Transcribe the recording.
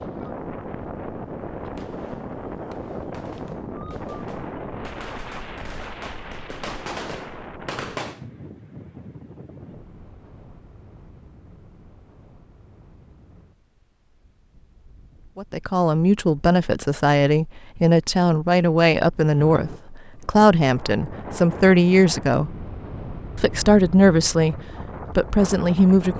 What they call a mutual benefit society in a town right away up in the north, Cloudhampton, some 30 years ago. Flick started nervously, but presently he moved